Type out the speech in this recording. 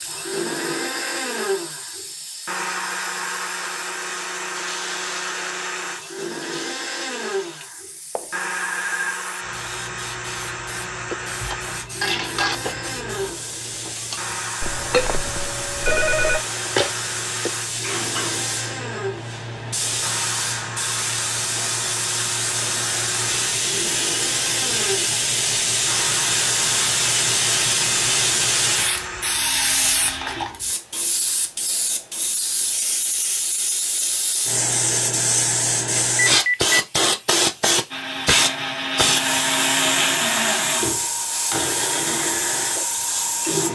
(no speech)